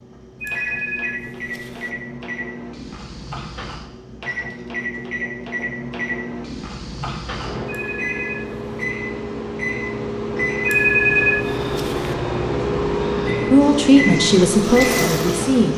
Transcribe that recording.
Cruel treatment she was supposed to have received.